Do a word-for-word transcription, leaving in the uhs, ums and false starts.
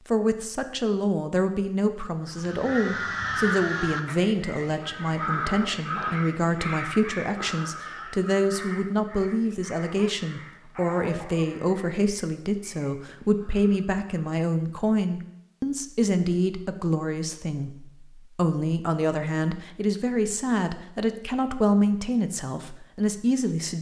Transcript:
For with such a law there would be no promises at all, since it would be in vain to allege my intention in regard to my future actions to those who would not believe this allegation, or if they over hastily did so, would pay me back in my own coin. This is indeed a glorious thing. Only, on the other hand, it is very sad that it cannot well maintain itself, and is easily seduced